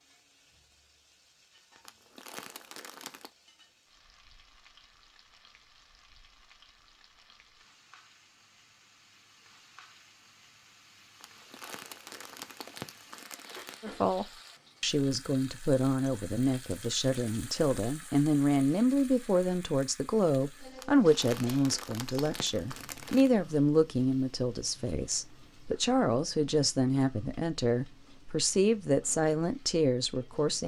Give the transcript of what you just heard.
She was going to put on over the neck of the shuddering Matilda, and then ran nimbly before them towards the globe on which Edmund was going to lecture, neither of them looking in Matilda's face. But Charles, who just then happened to enter, perceived that silent tears were coursing